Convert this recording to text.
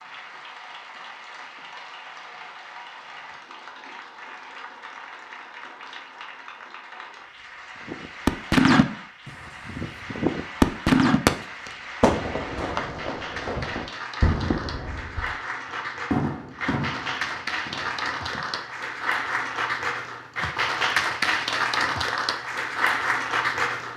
(no speech)